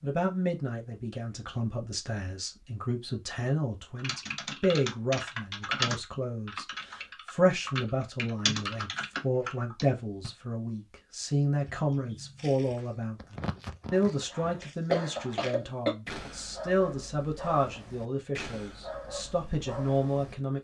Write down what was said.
At about midnight, they began to clump up the stairs in groups of 10 or 20, big, rough men in coarse clothes, fresh from the battle line where they fought like devils for a week, seeing their comrades fall all about them. Still the strike of the ministries went on, still the sabotage of the old officials, the stoppage of normal economic